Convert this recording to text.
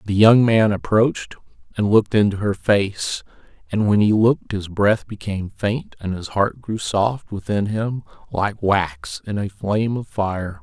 The young man approached and looked into her face, and when he looked, his breath became faint, and his heart grew soft within him like wax in a flame of fire.